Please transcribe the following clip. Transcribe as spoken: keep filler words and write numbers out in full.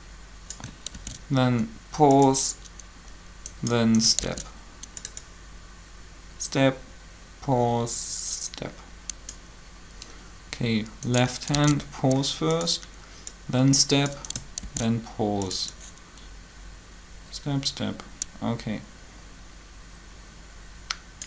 then pause, then step, step, pause, step. Okay, left hand, pause first, then step, then pause, step, step. Okay.